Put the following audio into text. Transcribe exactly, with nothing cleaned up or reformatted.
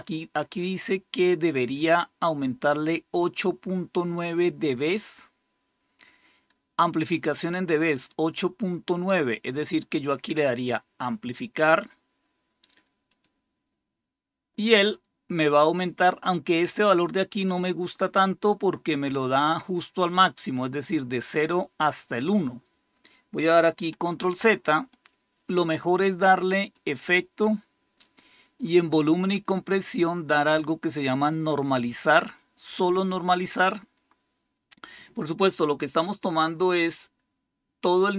Aquí, aquí dice que debería aumentarle ocho punto nueve decibelios. Amplificación en decibelios ocho punto nueve, es decir que yo aquí le daría amplificar y él me va a aumentar, aunque este valor de aquí no me gusta tanto porque me lo da justo al máximo, es decir de cero hasta el uno. Voy a dar aquí control Z, lo mejor es darle efecto y en volumen y compresión dar algo que se llama normalizar, solo normalizar. Por supuesto, lo que estamos tomando es todo el